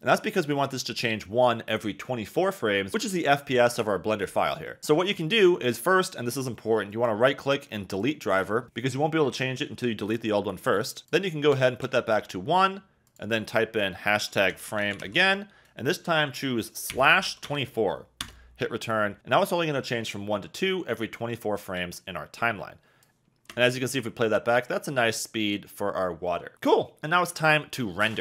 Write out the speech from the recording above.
And that's because we want this to change 1 every 24 frames, which is the FPS of our Blender file here. So what you can do is first, and this is important, you want to right click and delete driver because you won't be able to change it until you delete the old one first. Then you can go ahead and put that back to 1 and then type in #frame again. And this time choose /24. Hit return. And now it's only going to change from 1 to 2 every 24 frames in our timeline. And as you can see, if we play that back, that's a nice speed for our water. Cool. And now it's time to render.